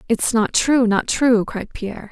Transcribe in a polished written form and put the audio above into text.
"It's not true, not true," cried Pierre.